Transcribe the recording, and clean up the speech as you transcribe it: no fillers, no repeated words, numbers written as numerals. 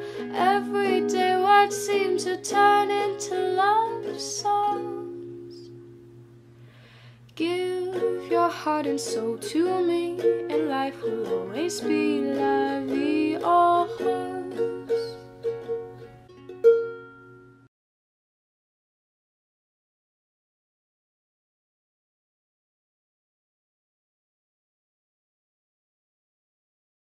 Every day what seems to turn into love songs. Give your heart and soul to me, and life will always be la vie en